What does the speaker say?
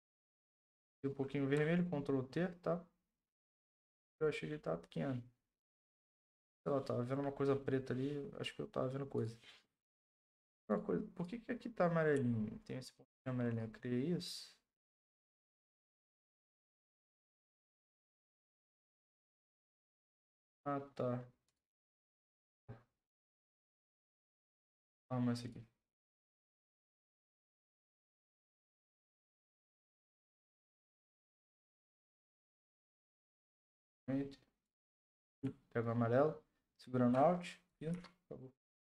E um pouquinho vermelho, Ctrl T, tá? Eu achei que ele tá pequeno. Sei lá, tava vendo uma coisa preta ali, acho que eu tava vendo coisa. Uma coisa, por que que aqui tá amarelinho? Tem esse pontinho amarelinho, eu criei isso. Ah, tá. Ah, mas esse aqui. Pega o amarelo, segurando Alt, pinta, acabou.